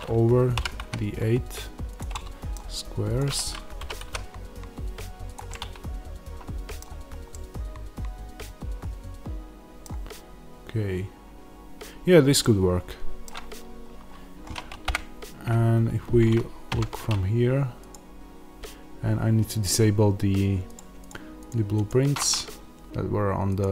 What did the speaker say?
over the 8 squares okay, yeah, this could work. And if we look from here, and I need to disable the blueprints that were on the